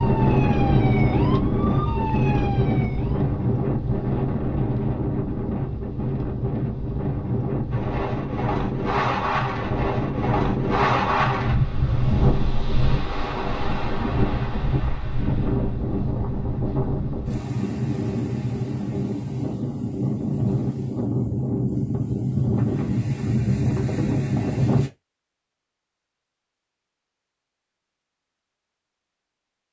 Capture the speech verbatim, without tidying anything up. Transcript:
(no speech)